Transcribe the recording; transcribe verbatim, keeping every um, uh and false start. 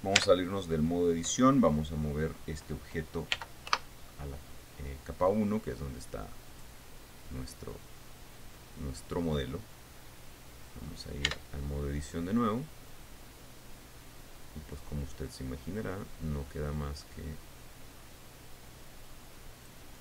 Vamos a salirnos del modo edición, vamos a mover este objeto a la eh, capa uno, que es donde está nuestro, nuestro modelo. Vamos a ir al modo edición de nuevo. Y pues como usted se imaginará, no queda más que